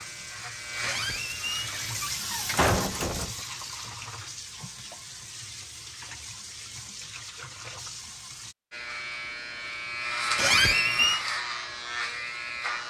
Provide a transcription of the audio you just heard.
(no speech)